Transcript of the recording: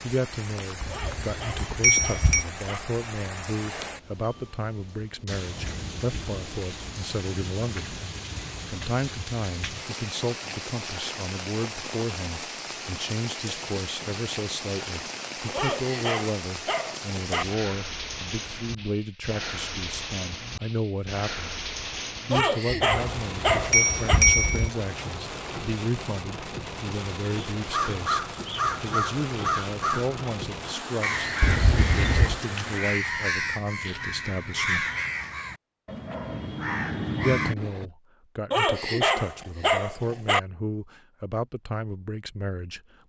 He got into close touch with a Barthorpe man who, about the time of Brake's marriage, left Barthorpe and settled in London. From time to time he consulted the compass on the board before him and changed his course ever so slightly. He clicked over a lever, and with a roar, the big 3-bladed tractor screw spun. I know what happened. He used to let them have money for quick financial transactions to be refunded within a very brief space. It was usual to have 12 months at the scrubs before testing the life of a convict establishment. He got into close touch with a Barthorpe man who, about the time of Brake's marriage,